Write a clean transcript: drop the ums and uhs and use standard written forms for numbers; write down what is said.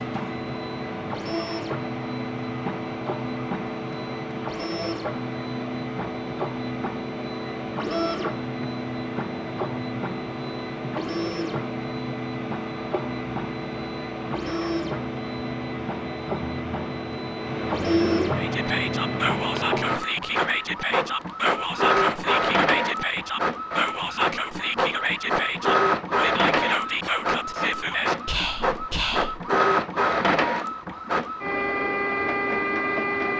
Rated page up, no walls are completely rated page up, no walls are completely rated page up, no walls are completely rated page up, with like Lodi Coconut Syphilis.